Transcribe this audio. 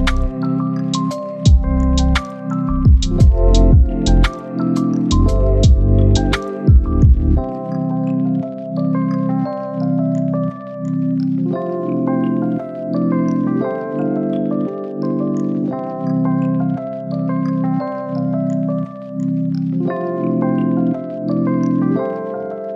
(no speech)